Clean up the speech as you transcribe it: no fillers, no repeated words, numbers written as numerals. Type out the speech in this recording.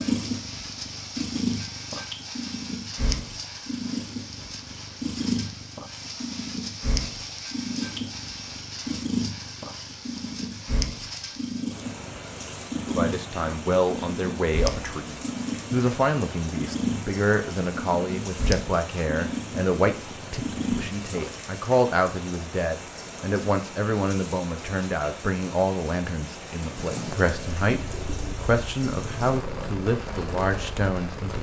By this time well on their way up a tree. He was a fine-looking beast, bigger than a collie, with jet-black hair and a white-tipped, bushy tail. I called out that he was dead, and at once everyone in the boma turned out, bringing all the lanterns in the place. Preston Height. Question of how to lift the large stone into